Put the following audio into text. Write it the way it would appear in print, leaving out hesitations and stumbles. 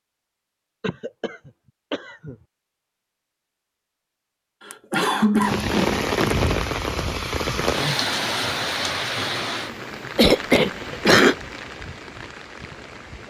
(no speech)